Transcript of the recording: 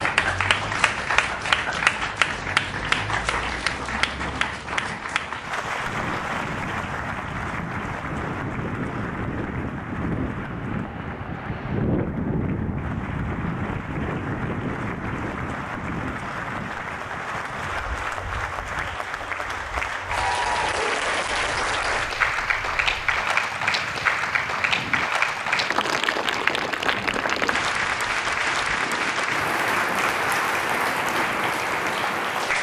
(no speech)